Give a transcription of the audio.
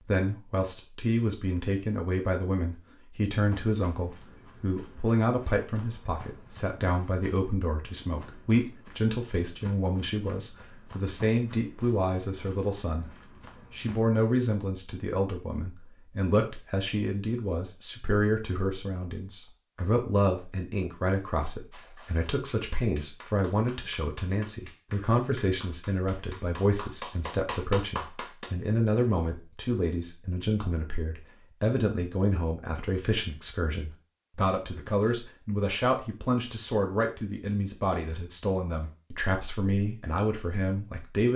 Then, whilst tea was being taken away by the women, he turned to his uncle, who, pulling out a pipe from his pocket, sat down by the open door to smoke. Weak, gentle-faced young woman she was, with the same deep blue eyes as her little son. She bore no resemblance to the elder woman, and looked, as she indeed was, superior to her surroundings. I wrote love in ink right across it, and I took such pains, for I wanted to show it to Nancy. Their conversation was interrupted by voices and steps approaching, and in another moment 2 ladies and a gentleman appeared, evidently going home after a fishing excursion. Got up to the colors, and with a shout he plunged his sword right through the enemy's body that had stolen them. Traps for me, and I would for him, like David